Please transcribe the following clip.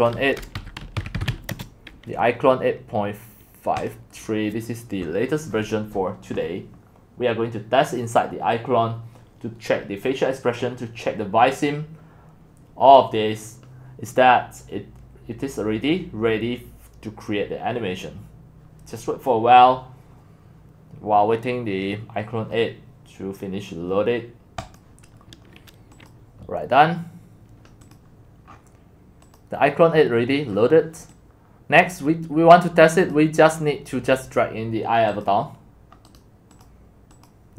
The iClone 8.53, this is the latest version for today. We are going to test inside the iClone to check the facial expression, to check the ViSIM. All of this is that it is already ready to create the animation. Just wait for a while waiting the iClone 8 to finish loaded. Alright, done. The iClone 8 already loaded. Next, we want to test it. We just need to drag in the iAvatar.